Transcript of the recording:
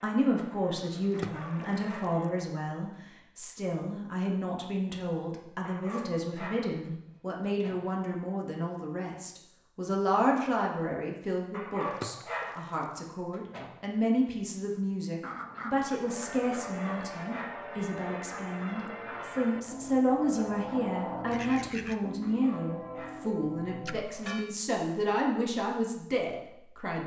I knew, of course, that you'd come, and her father as well. Still, I had not been told, and the visitors were forbidden. What made her wonder more than all the rest was a large library filled with books, a harpsichord, and many pieces of music. But it will scarcely matter, Isabel explained, since so long as you are here, I'm not to be called near you. Fool, and it vexes me so that I wish I was dead, cried